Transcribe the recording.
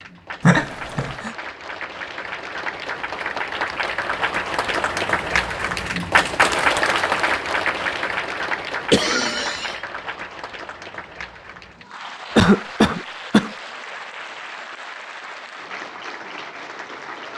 (no speech)